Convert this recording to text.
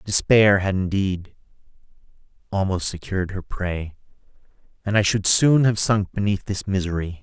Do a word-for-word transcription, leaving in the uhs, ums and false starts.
Despair had indeed almost secured her prey, and I should soon have sunk beneath this misery